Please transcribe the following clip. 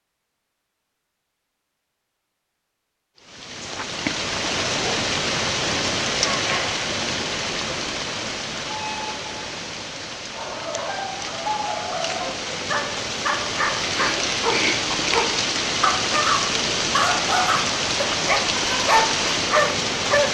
(no speech)